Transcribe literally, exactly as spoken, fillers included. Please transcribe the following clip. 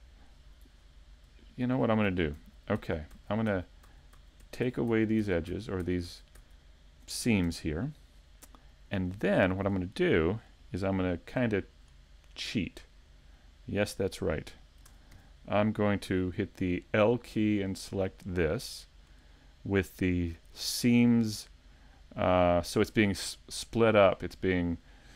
you know what I'm going to do? Okay, I'm going to take away these edges, or these seams here. And then what I'm going to do is I'm going to kind of cheat. Yes, that's right. I'm going to hit the L key and select this with the seams. Uh, so it's being s split up. It's being